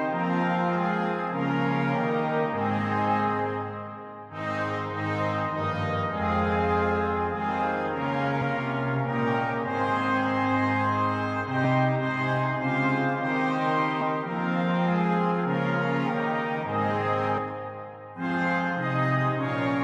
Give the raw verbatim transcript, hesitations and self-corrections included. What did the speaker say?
(no speech)